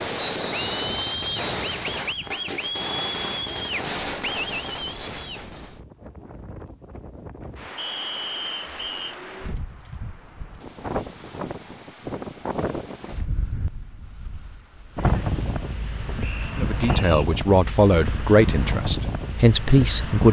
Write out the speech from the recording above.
Detail which Rod followed with great interest. Hence peace and good